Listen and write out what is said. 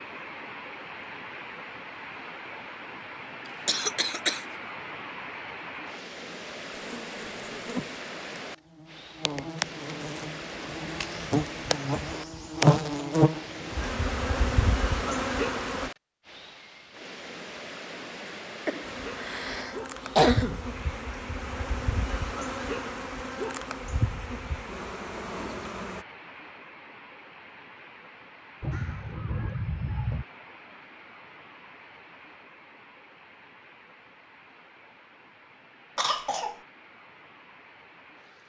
(no speech)